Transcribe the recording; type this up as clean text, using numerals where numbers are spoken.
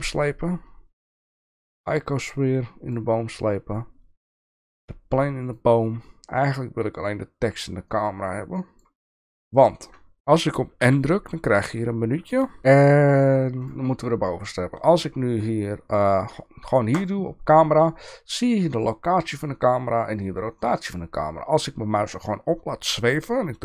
slepen. Icosphere in de boom slepen. De plane in de boom. Eigenlijk wil ik alleen de tekst in de camera hebben. Want als ik op N druk, dan krijg je hier een menuutje. En dan moeten we erboven stappen. Als ik nu hier gewoon hier doe op camera, zie je hier de locatie van de camera en hier de rotatie van de camera. Als ik mijn muis er gewoon op laat zweven en ik